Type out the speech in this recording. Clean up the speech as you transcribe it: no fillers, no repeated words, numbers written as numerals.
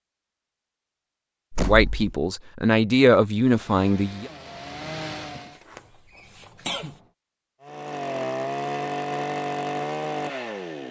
white peoples, an idea of unifying the